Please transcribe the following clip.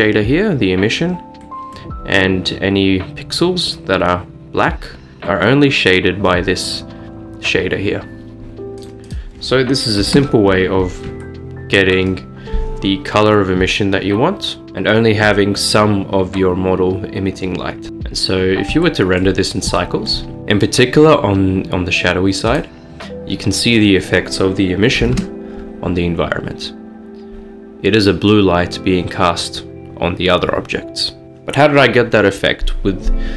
shader here, the emission, and any pixels that are black are only shaded by this shader here. So this is a simple way of getting the color of emission that you want and only having some of your model emitting light. And so if you were to render this in cycles, in particular on the shadowy side, you can see the effects of the emission on the environment. It is a blue light being cast on the other objects. But how did I get that effect with